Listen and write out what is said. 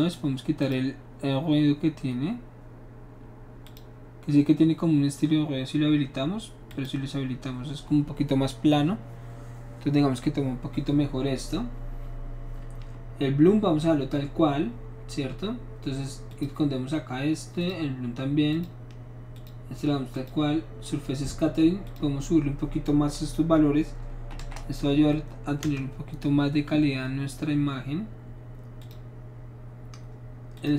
Podemos quitar el ruido que tiene. Que sí que tiene como un estilo de ruido si lo habilitamos, pero si lo deshabilitamos es como un poquito más plano. Entonces digamos que toma un poquito mejor esto. El bloom vamos a darlo tal cual, ¿cierto? Entonces escondemos acá el bloom también. Este lo damos tal cual. Surface Scattering, podemos subirle un poquito más estos valores. Esto va a ayudar a tener un poquito más de calidad en nuestra imagen. El